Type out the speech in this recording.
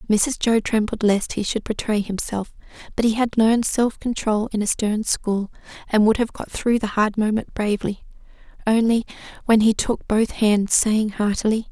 Mrs. Joe trembled lest he should betray himself, but he had learned self-control in a stern school, and would have got through the hard moment bravely. Only, when he took both hands, saying heartily,